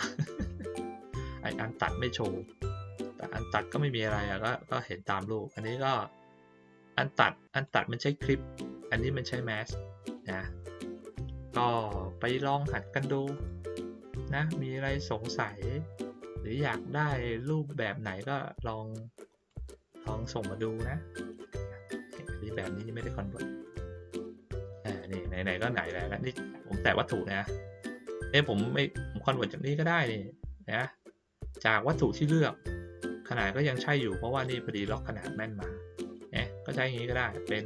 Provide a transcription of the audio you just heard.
อันตัดไม่โชว์แต่อันตัดก็ไม่มีอะไรก็เห็นตามรูปอันนี้ก็อันตัดมันใช้คลิปอันนี้มันใช้แมสนะก็ไปลองหัดกันดูนะมีอะไรสงสัยหรืออยากได้รูปแบบไหนก็ลองส่งมาดูนะอันนี้แบบนี้ไม่ได้คอนเวิร์ตนี่ไหนก็ไหนแล้วนี่ผมแตะวัตถุนะผมคอนเวิร์ตจากนี้ก็ได้นี่นะจากวัตถุที่เลือกขนาดก็ยังใช่อยู่เพราะว่านี่พอดีล็อกขนาดแม่นมาก็ใช้อย่างนี้ก็ได้เป็น